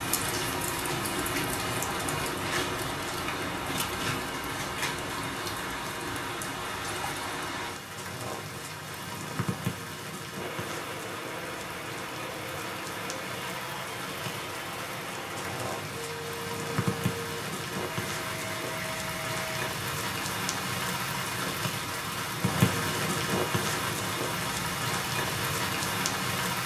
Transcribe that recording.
(no speech)